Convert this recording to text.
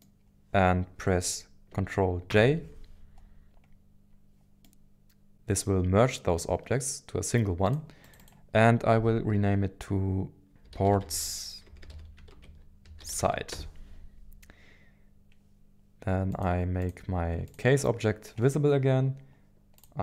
and press Ctrl J. This will merge those objects to a single one, and I will rename it to ports site. Then I make my case object visible again.